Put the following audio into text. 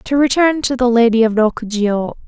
To return to the Lady of Rokugyo,